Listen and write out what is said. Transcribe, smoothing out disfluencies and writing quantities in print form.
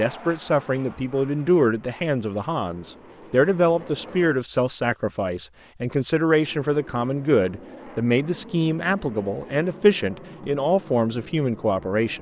desperate suffering that people had endured at the hands of the Hans. There developed a spirit of self-sacrifice and consideration for the common good that made the scheme applicable and efficient in all forms of human cooperation.